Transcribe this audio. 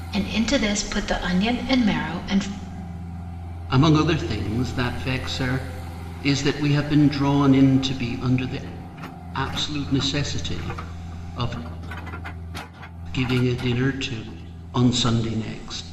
And into this put the onion and marrow and... Among other things, that vex her is that we have been drawn in to be under the absolute necessity of giving a dinner to on Sunday next.